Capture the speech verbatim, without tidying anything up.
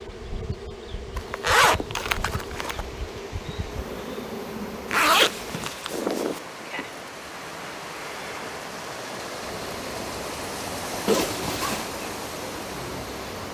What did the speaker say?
(no speech)